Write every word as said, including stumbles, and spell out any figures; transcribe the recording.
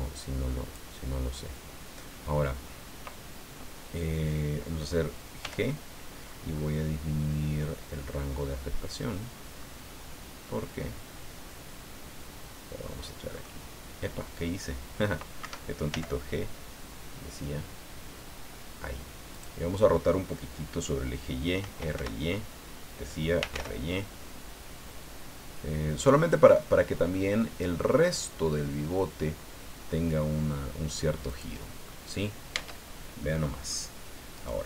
si no lo, si no lo sé. Ahora eh, vamos a hacer G y voy a disminuir el rango de afectación porque pero vamos a echar aquí. Epa, ¿qué hice? Qué tontito. G decía ahí. Y vamos a rotar un poquitito sobre el eje Y, R Y, decía R Y. Eh, solamente para, para que también el resto del bigote tenga una, un cierto giro, ¿sí? Vean nomás. Ahora,